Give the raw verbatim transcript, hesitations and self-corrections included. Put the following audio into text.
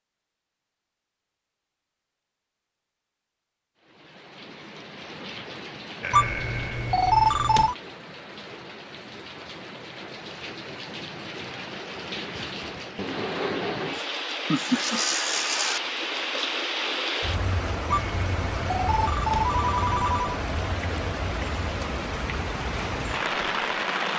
(no speech)